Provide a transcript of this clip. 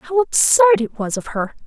How absurd it was of her!